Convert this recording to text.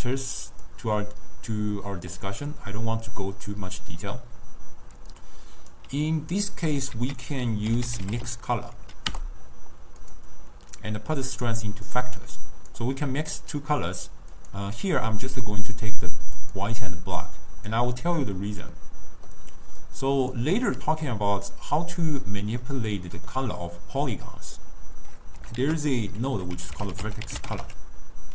factors to our discussion. I don't want to go too much detail. In this case, we can use mixed color and put the strength into factors. So we can mix two colors. Here I'm just going to take the white and black, and I will tell you the reason. So later, talking about how to manipulate the color of polygons, there is a node which is called vertex color.